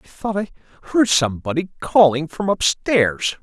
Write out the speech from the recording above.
I thought I heard somebody calling from upstairs.